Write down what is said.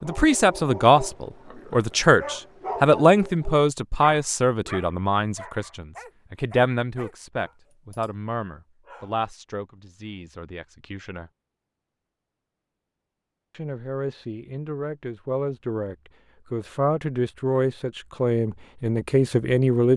The precepts of the Gospel, or the Church, have at length imposed a pious servitude on the minds of Christians, and condemned them to expect, without a murmur, the last stroke of disease or the executioner. Of heresy, indirect as well as direct, goes far to destroy such claim in the case of any religion.